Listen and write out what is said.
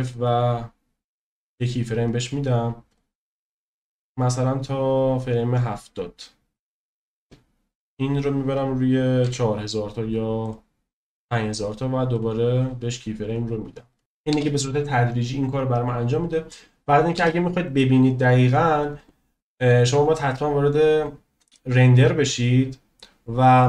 و یکی فریم بهش میدم مثلا تا فریم 70. این رو میبرم روی 4000 تا یا 5000 تا و دوباره بهش کی فریم رو میدم. این دیگه به صورت تدریجی این کار برای ما انجام میده. بعد اینکه اگه میخواید ببینید دقیقاً شما باید حتما وارد رندر بشید و